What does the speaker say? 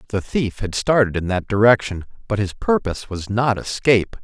The thief had started in that direction, but his purpose was not escape.